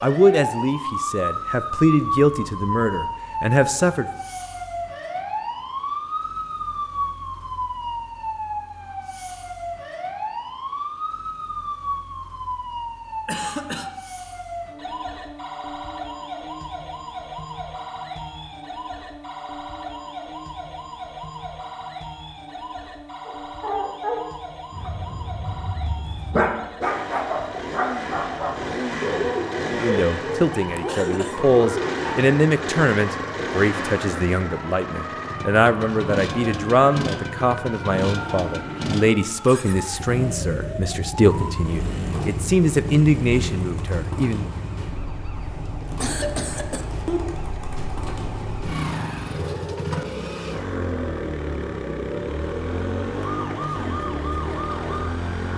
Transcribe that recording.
I would, as Leaf, he said, have pleaded guilty to the murder, and have suffered. Tilting at each other with poles in a mimic tournament. Grief touches the young but lightning. And I remember that I beat a drum at the coffin of my own father. The lady spoke in this strain, sir, Mr. Steele continued. It seemed as if indignation moved her, even...